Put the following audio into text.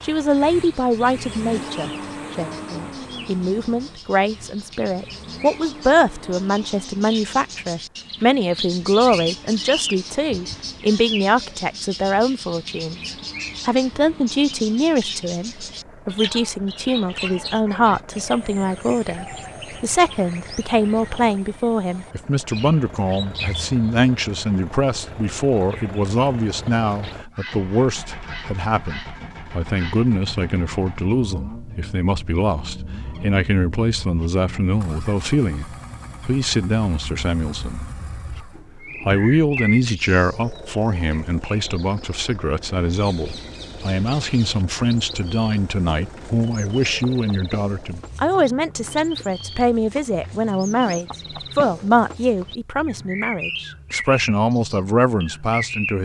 She was a lady by right of nature, Shakespeare, in movement, grace and spirit, what was birth to a Manchester manufacturer, many of whom glory, and justly too, in being the architects of their own fortunes. Having done the duty nearest to him, of reducing the tumult of his own heart to something like order, the second became more plain before him. If Mr. Bundercombe had seemed anxious and depressed before, it was obvious now that the worst had happened. I thank goodness I can afford to lose them, if they must be lost, and I can replace them this afternoon without feeling it. Please sit down, Mr. Samuelson. I wheeled an easy chair up for him and placed a box of cigarettes at his elbow. I am asking some friends to dine tonight, whom I wish you and your daughter to... I always meant to send for it to pay me a visit when I were married. For, mark you, he promised me marriage. Expression almost of reverence passed into